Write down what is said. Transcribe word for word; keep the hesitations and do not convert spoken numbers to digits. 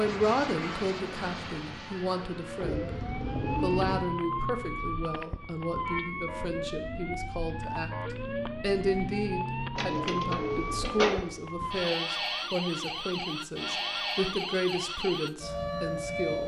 When Rawdon told the captain he wanted a friend, the latter knew perfectly well on what duty of friendship he was called to act, and indeed had conducted scores of affairs for his acquaintances with the greatest prudence and skill.